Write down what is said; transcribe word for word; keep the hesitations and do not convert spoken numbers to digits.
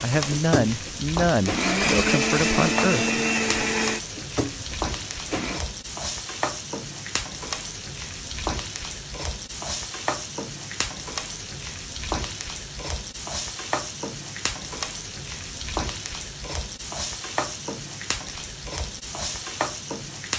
I have none, none, no comfort upon earth.